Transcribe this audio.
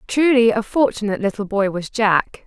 Truly a fortunate little boy was Jack.